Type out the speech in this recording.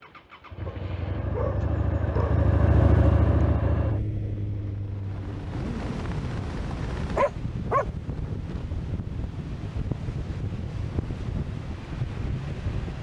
(no speech)